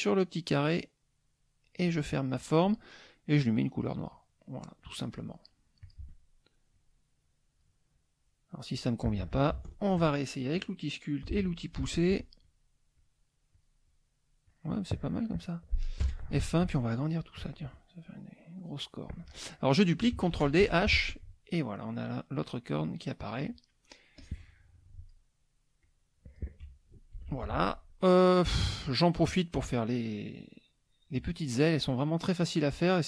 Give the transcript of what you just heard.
sur le petit carré, et je ferme ma forme, et je lui mets une couleur noire. Voilà, tout simplement. Alors si ça ne me convient pas, on va réessayer avec l'outil sculpte et l'outil poussé. Ouais, c'est pas mal comme ça. F1, puis on va agrandir tout ça, tiens, ça va faire une grosse corne. Alors je duplique, CTRL D, H, et voilà, on a l'autre corne qui apparaît. Voilà. J'en profite pour faire les petites ailes, elles sont vraiment très faciles à faire.